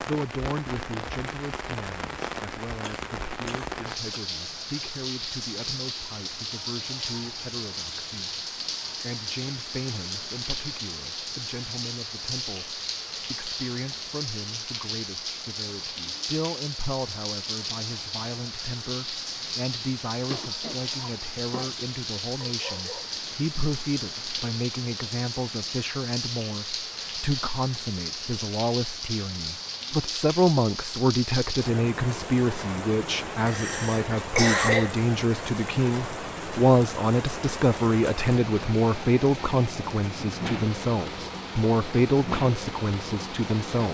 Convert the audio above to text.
Though adorned with the gentlest manners, as well as the purest integrity, he carried to the utmost height his aversion to heterodoxy. And James Bainham, in particular, the gentleman of the Temple, experienced from him the greatest severity. Still impelled, however, by his violent temper, and desirous of striking a terror into the whole nation, he proceeded, by making examples of Fisher and More, to consummate his lawless tyranny. But several monks were detected in a conspiracy which, as it might have proved more dangerous to the king, was on its discovery attended with more fatal consequences to themselves.